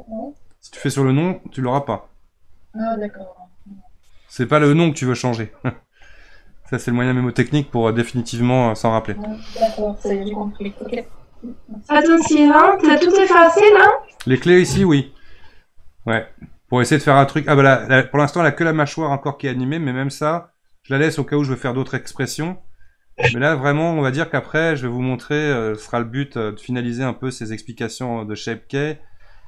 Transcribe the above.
Ouais. Si tu fais sur le nom, tu l'auras pas. Ah, d'accord. C'est pas le nom que tu veux changer. Ça, c'est le moyen mémotechnique pour définitivement s'en rappeler. D'accord, ça y est, j'ai compris. Ok. Attends, Sylvain, t'as tout effacé, là? Les clés ici, oui. Ouais. Pour essayer de faire un truc... Ah bah là, pour l'instant, elle a que la mâchoire encore qui est animée, mais même ça, je la laisse au cas où je veux faire d'autres expressions. Mais là, vraiment, on va dire qu'après, je vais vous montrer, ce sera le but de finaliser un peu ces explications de ShapeKey.